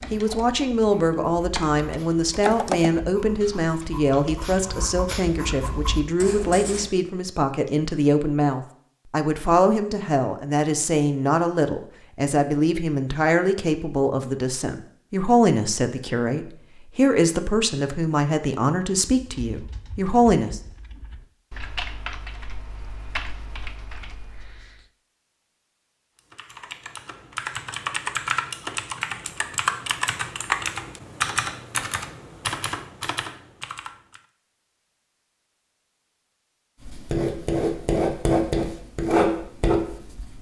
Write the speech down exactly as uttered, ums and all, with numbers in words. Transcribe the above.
He was watching Milburgh all the time, and when the stout man opened his mouth to yell, he thrust a silk handkerchief, which he drew with lightning speed from his pocket, into the open mouth. I would follow him to hell, and that is saying not a little, as I believe him entirely capable of the descent. Your Holiness, said the curate, here is the person of whom I had the honour to speak to you. Your Holiness.